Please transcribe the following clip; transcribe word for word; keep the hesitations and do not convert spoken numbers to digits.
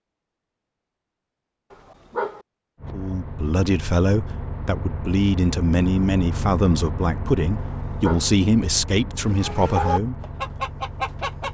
Blooded fellow that would bleed into many, many fathoms of black pudding, you will see him escaped from his proper home.